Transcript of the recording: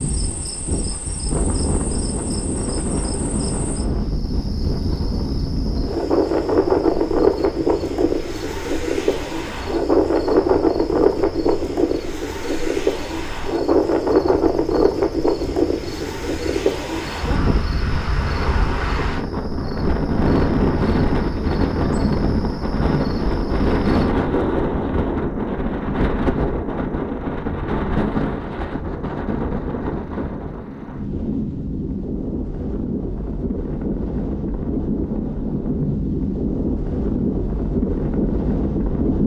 (no speech)